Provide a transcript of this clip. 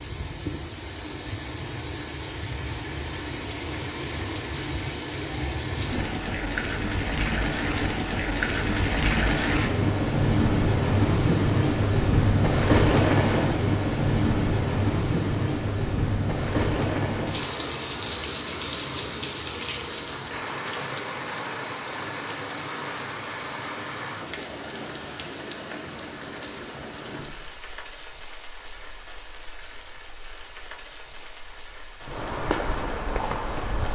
(no speech)